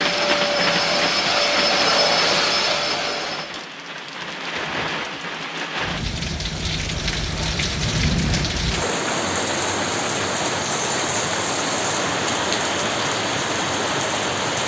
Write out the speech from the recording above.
(no speech)